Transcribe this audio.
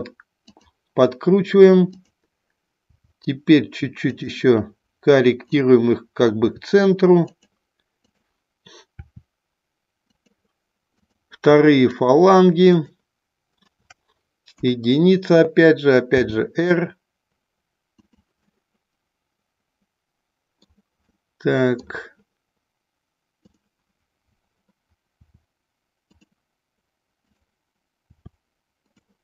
подкручиваем. Теперь чуть-чуть еще корректируем их как бы к центру. Вторые фаланги. Единица опять же R. Так.